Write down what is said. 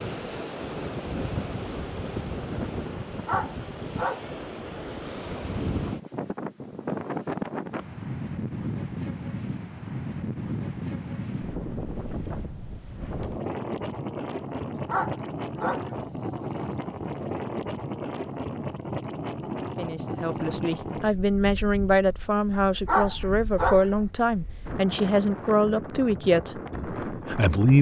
Finished helplessly. I've been measuring by that farmhouse across the river for a long time, and she hasn't crawled up to it yet. I believe